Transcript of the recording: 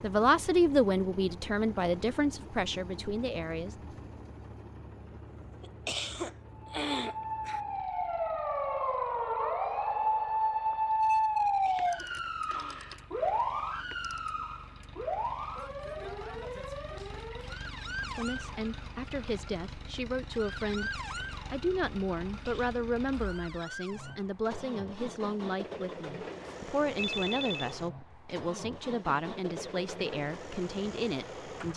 The velocity of the wind will be determined by the difference of pressure between the areas. And after his death, she wrote to a friend, "I do not mourn, but rather remember my blessings, and the blessing of his long life with me. Pour it into another vessel, it will sink to the bottom and displace the air contained in it,